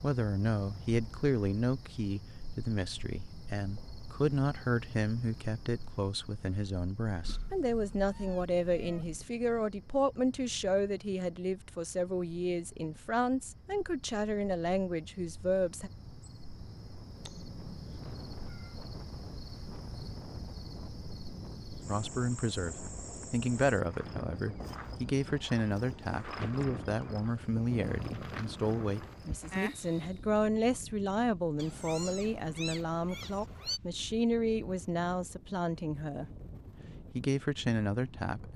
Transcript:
Whether or no, he had clearly no key to the mystery, and could not hurt him who kept it close within his own breast. And there was nothing whatever in his figure or deportment to show that he had lived for several years in France and could chatter in a language whose verbs prosper and preserve. Thinking better of it, however, he gave her chin another tap in lieu of that warmer familiarity and stole away. Mrs. Nixon had grown less reliable than formerly as an alarm clock. Machinery was now supplanting her. He gave her chin another tap